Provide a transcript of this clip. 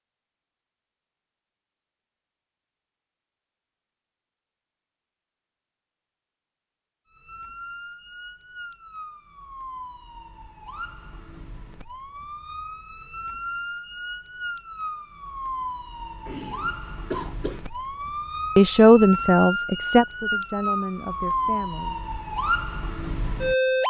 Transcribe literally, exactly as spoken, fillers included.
They show themselves except for the gentlemen of their family.